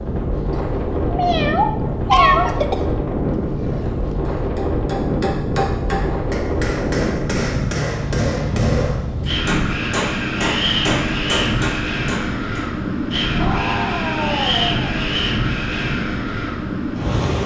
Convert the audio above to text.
(no speech)